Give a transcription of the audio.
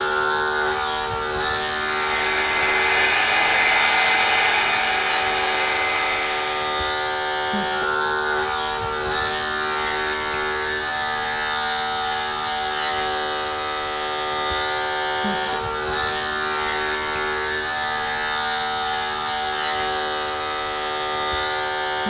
(no speech)